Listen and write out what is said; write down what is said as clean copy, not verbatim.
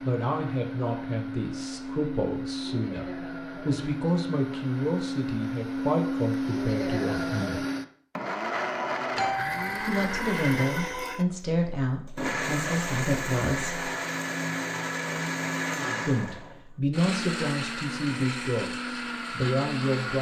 But I had not had these scruples sooner. It was because my curiosity had quite got the better of me. He went to the window and stared out as his habit was. Don't be not surprised to see these dogs. They are your